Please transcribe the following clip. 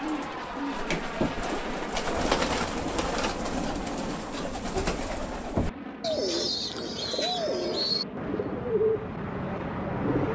(no speech)